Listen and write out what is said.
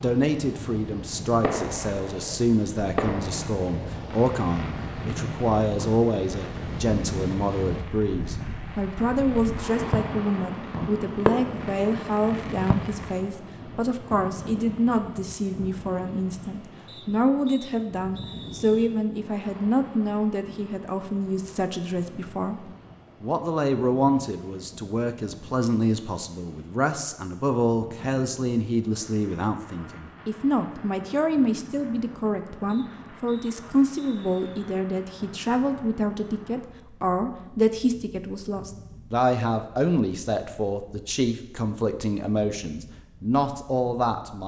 Donated freedom strikes its sails as soon as there comes a storm or calm. It requires always a gentle and moderate breeze. My brother was dressed like a woman, with a black veil half down his face, but of course it did not deceive me for an instant, nor would it have done so even if I had not known that he had often used such a dress before. What the labourer wanted was to work as pleasantly as possible, with rest and above all, carelessly and heedlessly without thinking. If not, my theory may still be the correct one, for it is conceivable either that he travelled without a ticket or that his ticket was lost. I have only set forth the chief conflicting emotions, not all that